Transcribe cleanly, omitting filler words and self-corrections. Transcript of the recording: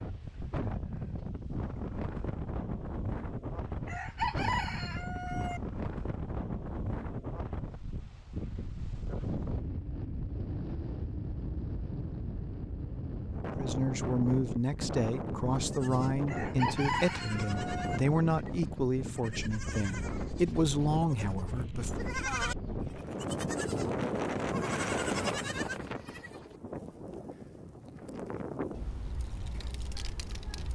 Prisoners were moved next day across the Rhine into Ettlingen. They were not equally fortunate then. It was long, however, before...